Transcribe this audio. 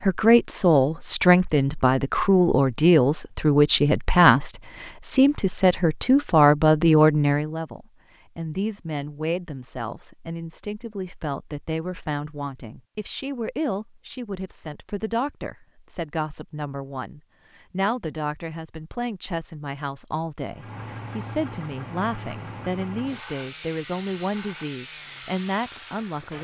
Her great soul, strengthened by the cruel ordeals through which she had passed, seemed to set her too far above the ordinary level, and these men weighed themselves and instinctively felt that they were found wanting. If she were ill, she would have sent for the doctor, said gossip number 1. Now the doctor has been playing chess in my house all day. He said to me, laughing, that in these days there is only one disease, and that, unluckily,